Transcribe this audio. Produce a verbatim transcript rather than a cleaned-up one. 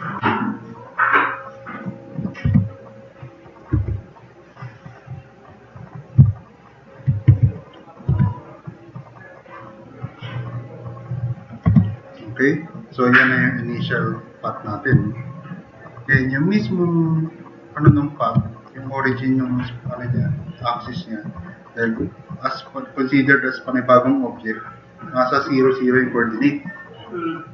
Okay, so yan na yung initial path natin. Okay, yung mismong ano nung path, yung origin ng ano niya, axis niya, dahil as considered as panibagong object, nasa zero zero yung coordinate.